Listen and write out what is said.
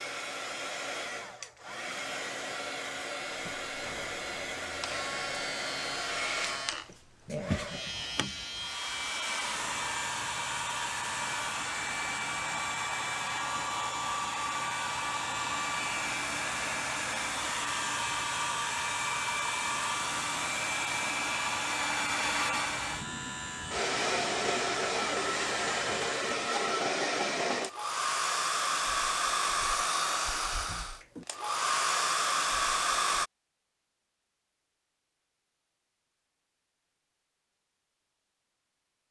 (no speech)